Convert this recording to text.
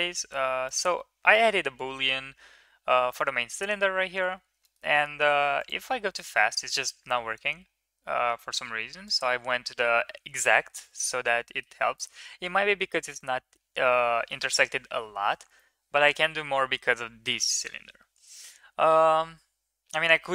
So I added a boolean for the main cylinder right here, and if I go to fast, it's just not working for some reason. So I went to the exact so that it helps. It might be because it's not intersected a lot, but I can do more because of this cylinder. I mean, I could